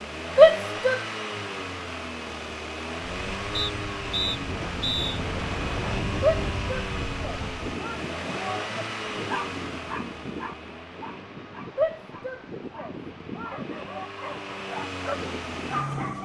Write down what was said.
(no speech)